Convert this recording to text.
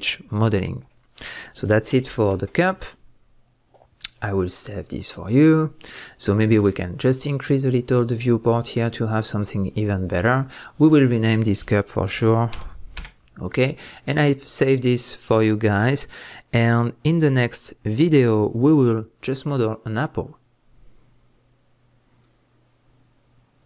modeling. So that's it for the cup. I will save this for you. So maybe we can just increase a little the viewport here to have something even better. We will rename this cup for sure. Okay, and I've saved this for you guys. And in the next video, we will just model an apple.